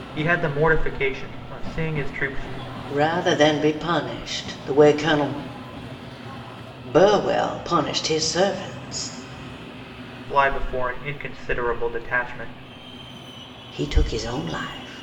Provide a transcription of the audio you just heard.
He had the mortification of seeing his troops rather than be punished the way Colonel Burwell punished his servants. Fly before an inconsiderable detachment. He took his own life.